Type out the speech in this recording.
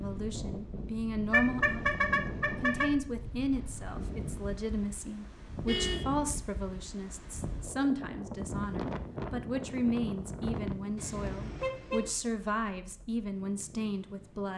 evolution, being a normal outcome, contains within itself its legitimacy, which false revolutionists sometimes dishonor, but which remains even when soiled, which survives even when stained with blood.